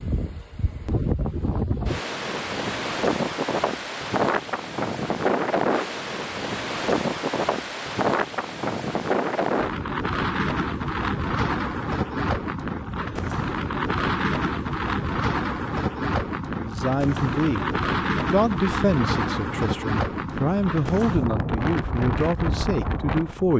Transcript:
Design thee. God defend, said Sir Tristram, for I am beholden unto you for your daughter's sake to do for